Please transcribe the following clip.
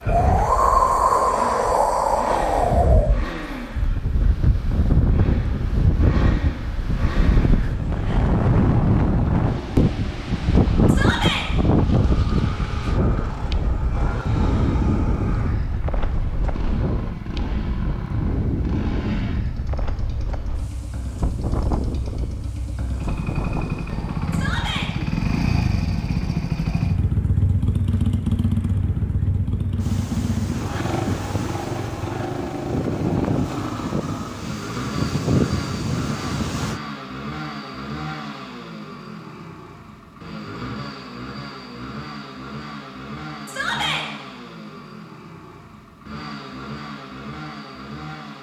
(no speech)